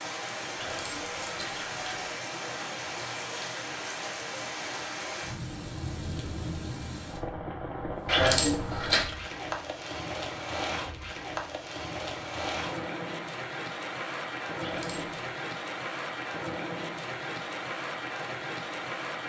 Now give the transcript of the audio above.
(no speech)